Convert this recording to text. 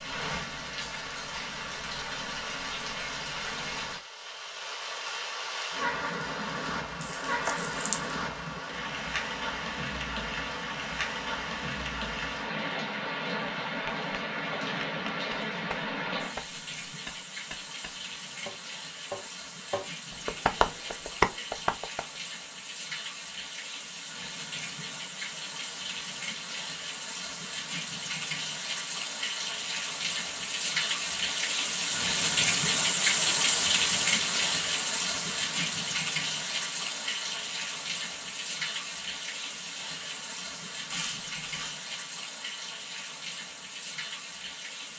(no speech)